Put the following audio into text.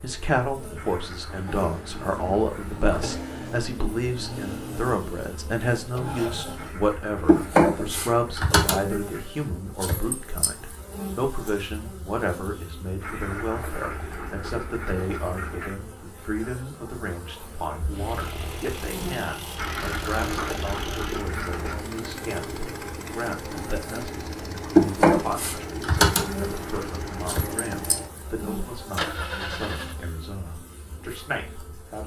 His cattle, horses, and dogs are all of the best, as he believes in thoroughbreds and has no use whatever for scrubs of either the human or brute kind. No provision whatever is made for their welfare, except that they are given the freedom of the range to find water. Yet they can, like grass about the woods that only scant ground that nests in the cotton trees at the foot of the mountain range, the noblest mountain in southern Arizona. Mr. Snake.